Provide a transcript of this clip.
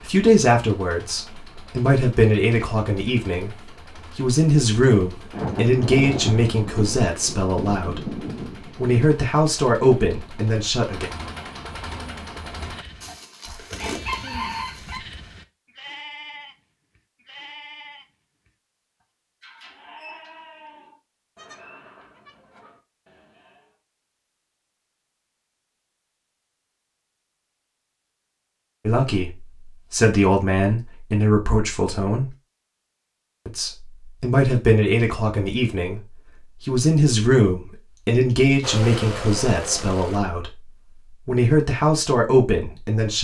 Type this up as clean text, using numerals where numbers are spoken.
A few days afterwards, it might have been at 8 o'clock in the evening, he was in his room and engaged in making Cosette spell aloud, when he heard the house door open and then shut again. "Lucky," said the old man in a reproachful tone. It might have been at 8 o'clock in the evening, he was in his room and engaged in making Cosette spell aloud, when he heard the house door open and then shut.